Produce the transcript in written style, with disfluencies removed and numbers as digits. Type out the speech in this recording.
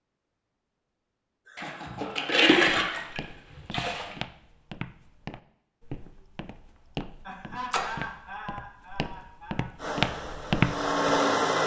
(no speech)